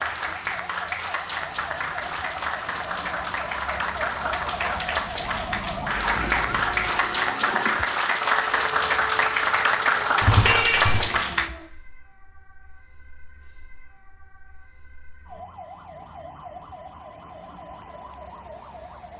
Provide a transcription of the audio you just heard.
(no speech)